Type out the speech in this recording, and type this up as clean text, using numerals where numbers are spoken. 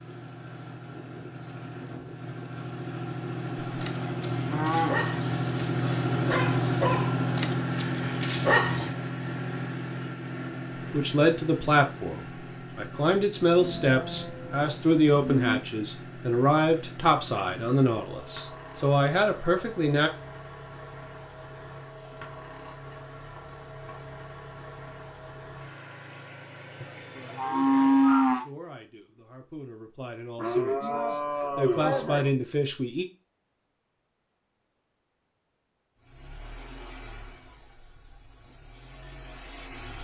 which led to the platform. I climbed its metal steps, passed through the open hatches, and arrived topside on the Nautilus. So I had a perfectly natural Sure I do, the harpooner replied in all seriousness. They're classified into fish we eat.